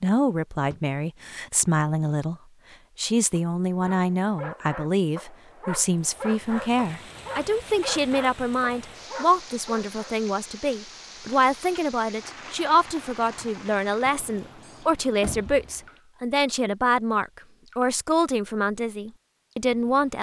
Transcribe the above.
"No," replied Mary, smiling a little. "She's the only one I know, I believe, who seems free from care." I don't think she had made up her mind what this wonderful thing was to be, but while thinking about it, she often forgot to learn a lesson or to lace her boots, and then she had a bad mark or a scolding from Aunt Izzy. She didn't want